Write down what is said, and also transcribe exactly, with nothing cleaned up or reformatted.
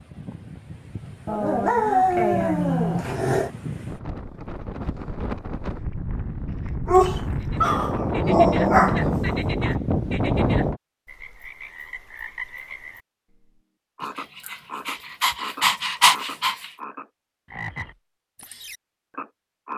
Oh, okay, honey.